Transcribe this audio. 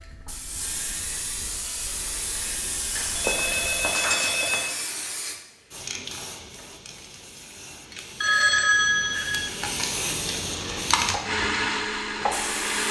(no speech)